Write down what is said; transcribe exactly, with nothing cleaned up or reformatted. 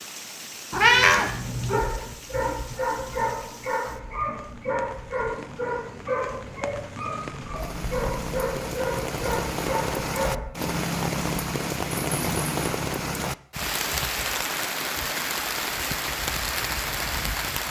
(no speech)